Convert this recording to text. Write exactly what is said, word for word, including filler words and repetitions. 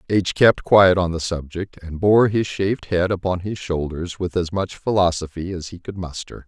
H kept quiet on the subject, and bore his shaved head upon his shoulders with as much philosophy as he could muster.